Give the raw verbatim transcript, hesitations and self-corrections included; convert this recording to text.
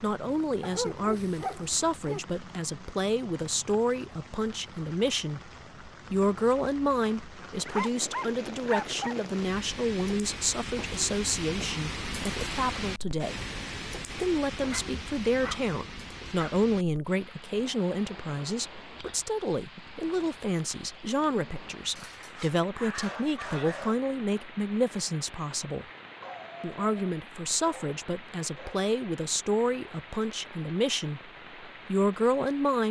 not only as an argument for suffrage, but as a play with a story, a punch, and a mission, Your Girl and Mine is produced under the direction of the National Women's Suffrage Association at the Capitol today. Then let them speak for their town, not only in great occasional enterprises, but steadily in little fancies, genre pictures, developing a technique that will finally make magnificence possible. An argument for suffrage, but as a play with a story, a punch, and a mission, Your Girl and Mine